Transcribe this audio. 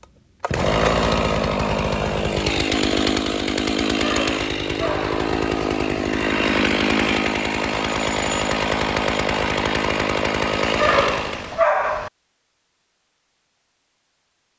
(no speech)